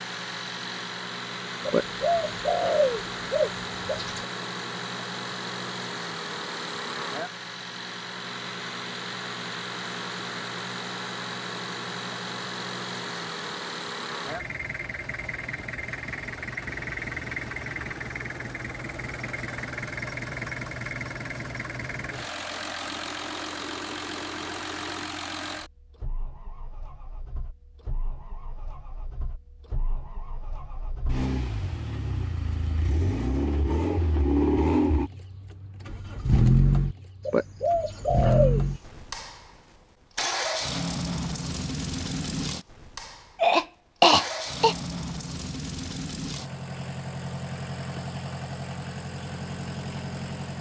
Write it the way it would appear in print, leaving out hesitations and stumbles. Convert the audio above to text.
Ouais.